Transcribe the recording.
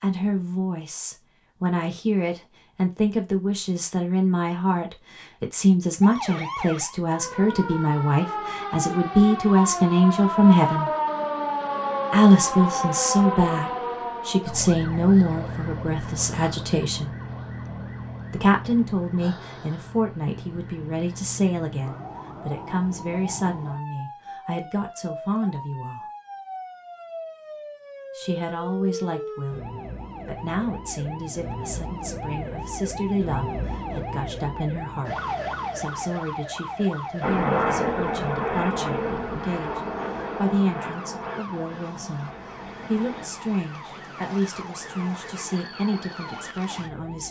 And her voice, when I hear it and think of the wishes that are in my heart, it seems as much out of place to ask her to be my wife as it would be to ask an angel from heaven. Alice Wilson's so bad. She could say no more for her breathless agitation. The captain told me in a fortnight he would be ready to sail again, but it comes very sudden on me. I had got so fond of you all. She had always liked Will, but now it seemed as if a sudden spring of sisterly love had gushed up in her heart. So sorry did she feel to hear of his approaching departure from Gage by the entrance of Will Wilson. He looked strange. At least it was strange to see any different expression on his